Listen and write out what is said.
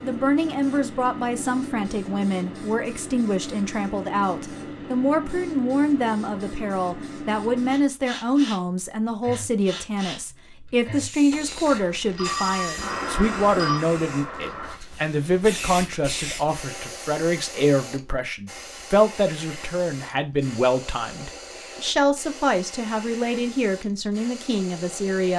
The burning embers brought by some frantic women were extinguished and trampled out. The more prudent warned them of the peril that would menace their own homes and the whole city of Tanis if the stranger's quarter should be fired. Sweetwater noted it, and the vivid contrast it offered to Frederick's air of depression, felt that his return had been well timed. It shall suffice to have related here concerning the king of Assyria.